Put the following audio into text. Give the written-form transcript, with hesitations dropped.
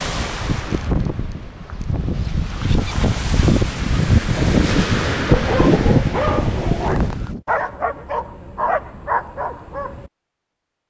(no speech)